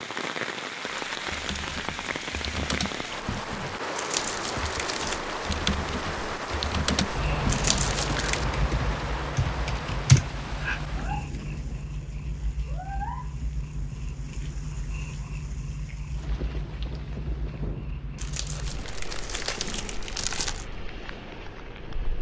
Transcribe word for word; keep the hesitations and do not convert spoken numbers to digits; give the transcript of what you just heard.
(no speech)